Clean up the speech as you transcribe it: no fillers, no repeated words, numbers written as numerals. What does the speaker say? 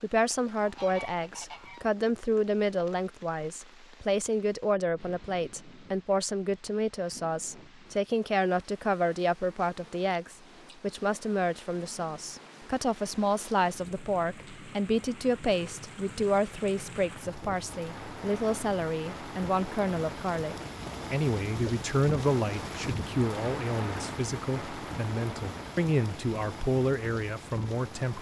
Prepare some hard-boiled eggs. Cut them through the middle lengthwise. Place in good order upon a plate, and pour some good tomato sauce, taking care not to cover the upper part of the eggs, which must emerge from the sauce. Cut off a small slice of the pork and beat it to a paste with 2 or 3 sprigs of parsley, little celery, and 1 kernel of garlic. Anyway, the return of the light should cure all ailments, physical and mental. Bring into our polar area from more temperate